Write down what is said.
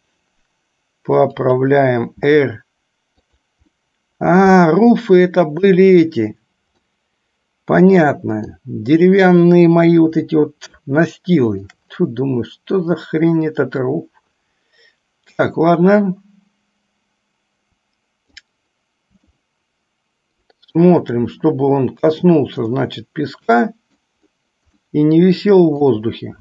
Поправляем R. Руфы это были эти. Понятно. Деревянные мои вот эти вот настилы. Тут думаю, что за хрень этот руф. Так, ладно. Смотрим, чтобы он коснулся, значит, песка и не висел в воздухе.